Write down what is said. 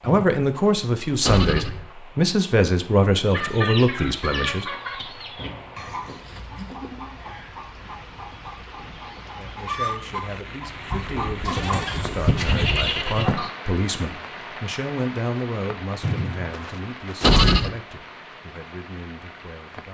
However, in the course of a few Sundays, Mrs. Vezzis brought herself to overlook these blemishes. Michelle should have at least 50 rupees a month to start married life upon. Policeman. Michelle went down the road, musk in hand, to meet the assistant collector, who had ridden in to quell tobacco.